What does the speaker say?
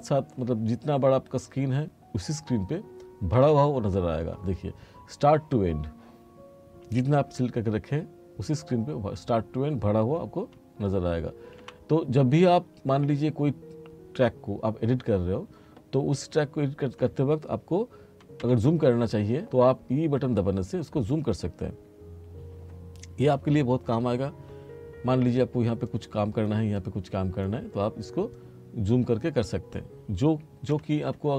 साथ मतलब जितना बड़ा आपका स्क्रीन है उसी स्क्रीन पे बड़ा हुआ वो नज़र आएगा। देखिए स्टार्ट टू एंड, जितना आप सिलेक्ट करके रखें उसी स्क्रीन पे स्टार्ट टू एंड बड़ा हुआ आपको नज़र आएगा। तो जब भी आप मान लीजिए कोई ट्रैक को आप एडिट कर रहे हो तो उस ट्रैक को एडिट करते वक्त आपको अगर जूम करना चाहिए तो आप ई बटन दबाने से उसको जूम कर सकते हैं। ये आपके लिए बहुत काम आएगा। मान लीजिए आपको यहाँ पे कुछ काम करना है, यहाँ पे कुछ काम करना है तो आप इसको जूम करके कर सकते हैं, जो कि आपको